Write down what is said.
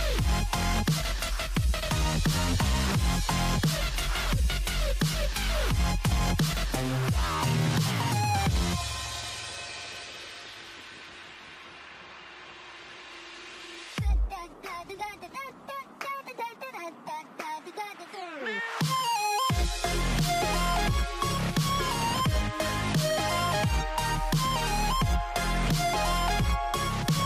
(no speech)